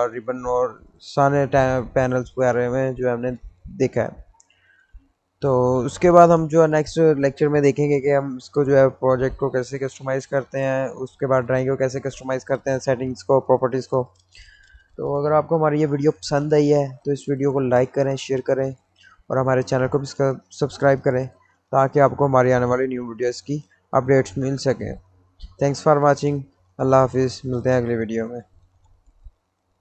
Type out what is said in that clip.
Ribbon और सारे panels वगैरह में जो हमने देखा है। तो उसके बाद हम जो है नेक्स्ट लेक्चर में देखेंगे कि हम इसको जो है प्रोजेक्ट को कैसे कस्टमाइज़ करते हैं, उसके बाद ड्राइंग को कैसे कस्टमाइज़ करते हैं, सेटिंग्स को, प्रॉपर्टीज़ को। तो अगर आपको हमारी ये वीडियो पसंद आई है तो इस वीडियो को लाइक करें, शेयर करें और हमारे चैनल को भी सब्सक्राइब करें ताकि आपको हमारी आने वाली न्यू वीडियोज़ की अपडेट्स मिल सकें। Thanks for watching. अल्लाह हाफिज़। मिलते हैं अगले वीडियो में।